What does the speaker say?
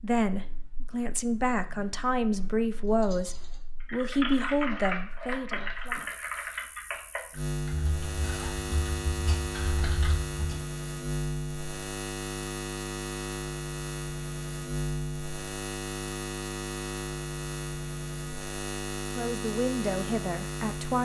Then, glancing back on time's brief woes, will he behold them fading flat? Close the window hither at twilight.